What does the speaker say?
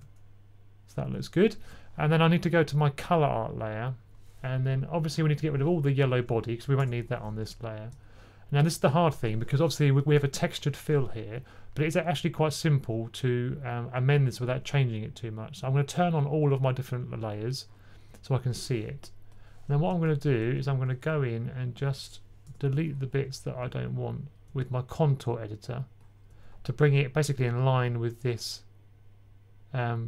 So that looks good. And then I need to go to my colour art layer. And then obviously we need to get rid of all the yellow body because we won't need that on this layer. Now this is the hard thing because obviously we have a textured fill here, but it's actually quite simple to amend this without changing it too much. So I'm going to turn on all of my different layers so I can see it. And then what I'm going to do is I'm going to go in and just delete the bits that I don't want with my contour editor to bring it basically in line with this